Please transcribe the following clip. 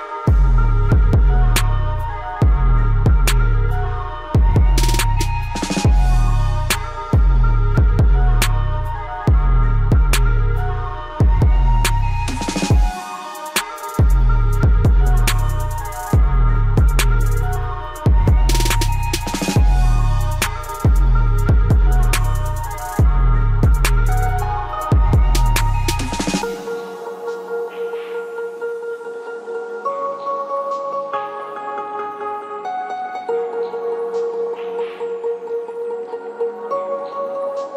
(no speech)